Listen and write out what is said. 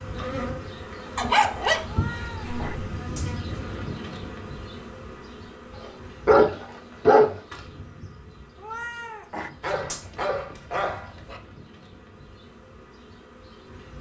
(no speech)